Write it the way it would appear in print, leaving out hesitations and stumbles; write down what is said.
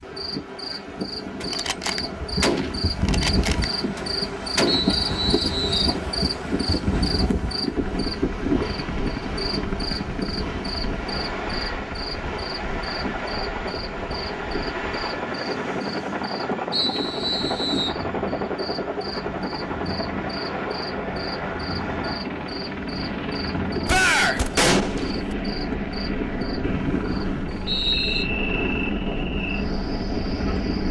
(no speech)